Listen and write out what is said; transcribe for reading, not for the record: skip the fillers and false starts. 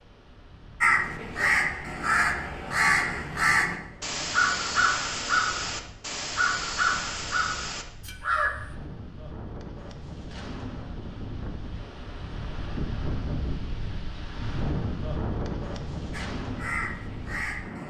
(no speech)